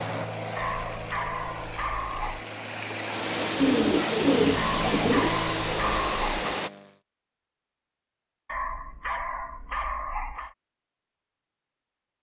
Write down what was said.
(no speech)